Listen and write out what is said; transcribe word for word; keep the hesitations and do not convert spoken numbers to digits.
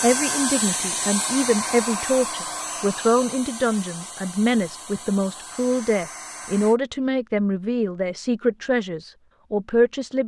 Every indignity and even every torture were thrown into dungeons and menaced with the most cruel death in order to make them reveal their secret treasures or purchase liberty